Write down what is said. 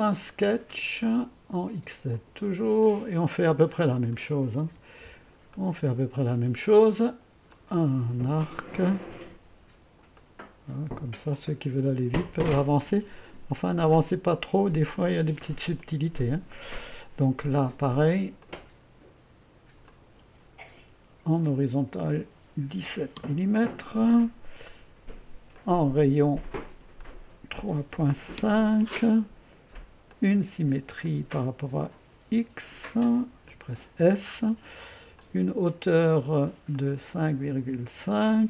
Un sketch en X7 toujours, et on fait à peu près la même chose. On fait à peu près la même chose. Un arc. Voilà, comme ça, ceux qui veulent aller vite peuvent avancer. Enfin, n'avancez pas trop, des fois il y a des petites subtilités. Donc là, pareil. En horizontal, 17 mm. En rayon, 3.5. Une symétrie par rapport à X. Je presse S. Une hauteur de 5,5.